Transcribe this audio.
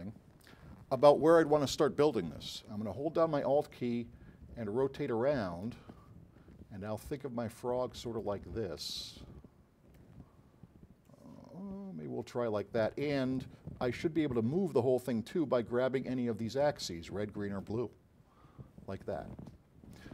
about where I'd want to start building this. I'm going to hold down my Alt key and rotate around, and I'll think of my frog sort of like this. Maybe we'll try like that, and I should be able to move the whole thing too by grabbing any of these axes, red, green, or blue, like that.